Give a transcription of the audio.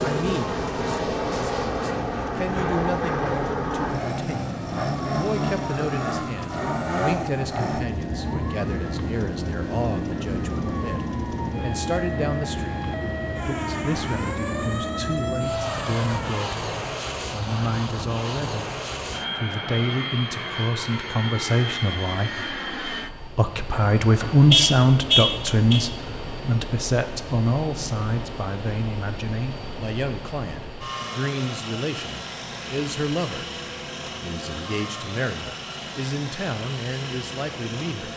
I mean," he said, hesitating, "can you do nothing whatever to entertain me?" The boy kept the note in his hand, winked at his companions, who had gathered as near as their awe of the judge would permit, and started down the street. "But this remedy comes too late, dear Magloire, when the mind is all ready, through the daily intercourse and conversation of life, occupied with unsound doctrines, and beset on all sides by vain imagining. My young client, Green's relation, is her lover, is engaged to marry her, is in town, and is likely to meet her.